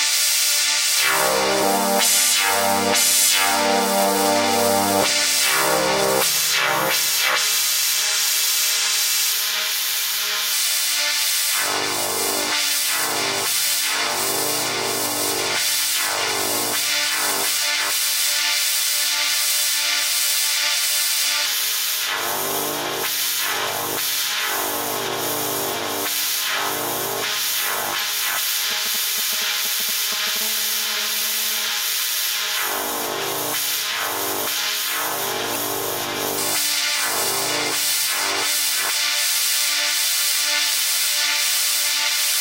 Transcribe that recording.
(no speech)